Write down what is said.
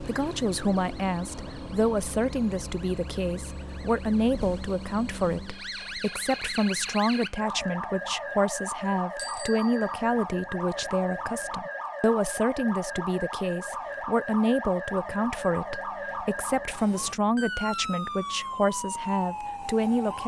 The gauchos whom I asked, though asserting this to be the case, were unable to account for it, except from the strong attachment which horses have to any locality to which they are accustomed. Though asserting this to be the case, were unable to account for it, except from the strong attachment which horses have to any locality.